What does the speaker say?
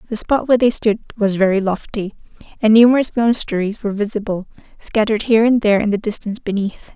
The spot where they stood was very lofty, and numerous monasteries were visible, scattered here and there in the distance beneath.